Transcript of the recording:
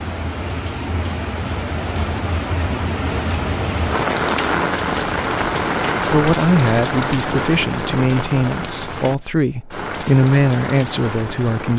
For what I had would be sufficient to maintain us, all three, in a manner answerable to our condition.